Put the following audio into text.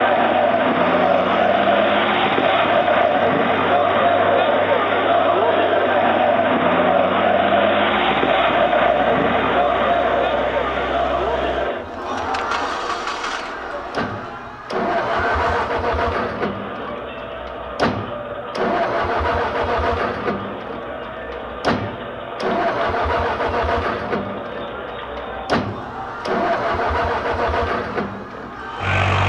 (no speech)